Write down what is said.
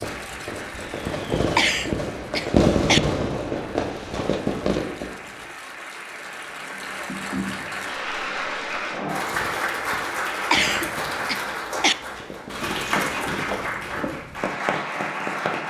(no speech)